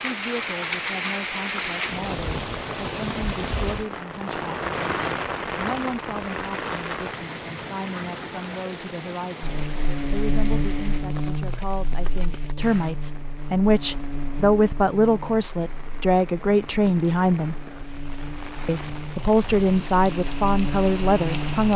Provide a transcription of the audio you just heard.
These vehicles, which had no counterparts nowadays, had something distorted and hunchbacked about them, and when one saw them passing in the distance and climbing up some road to the horizon, they resembled the insects which are called, I think, termites, and which, though with but little corslet, drag a great train behind them. Upholstered inside with fawn-colored leather, hung